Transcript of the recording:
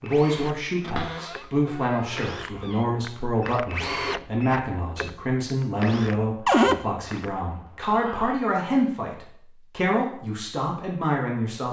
The boys wore shoe pants, blue flannel shirts with enormous pearl buttons, and mackinaws of crimson, lemon yellow, and foxy brown. Card party or a hen fight? Carol, you stop admiring yourself